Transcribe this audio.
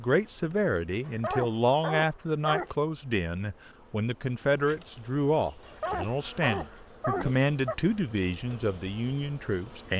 great severity until long after the night closed in, when the Confederates drew off. General Stanley, who commanded 2 divisions of the Union troops,